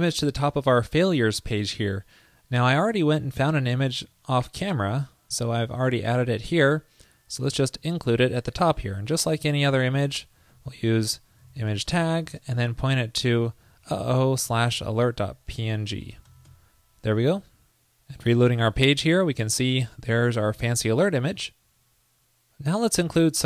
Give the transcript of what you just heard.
image to the top of our failures page here. Now I already went and found an image off camera, so I've already added it here. So let's just include it at the top here. And just like any other image, we'll use image tag and then point it to uh-oh/alert.png. There we go. And reloading our page here, we can see there's our fancy alert image. Now let's include